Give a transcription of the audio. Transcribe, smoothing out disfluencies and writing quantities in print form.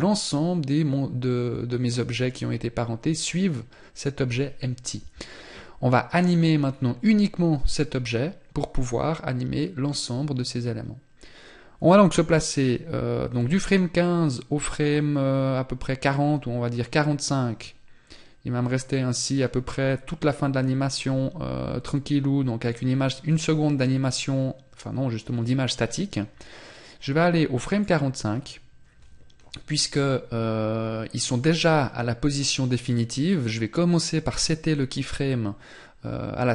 l'ensemble de mes objets qui ont été parentés suivent cet objet empty. On va animer maintenant uniquement cet objet pour pouvoir animer l'ensemble de ces éléments. On va donc se placer donc du frame 15 au frame à peu près 40, ou on va dire 45. Il va me rester ainsi à peu près toute la fin de l'animation tranquillou, donc avec une seconde d'animation, enfin non, justement d'image statique. Je vais aller au frame 45, puisque ils sont déjà à la position définitive. Je vais commencer par setter le keyframe à la